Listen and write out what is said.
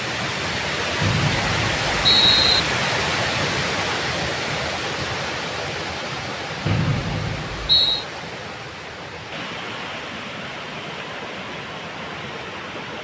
(no speech)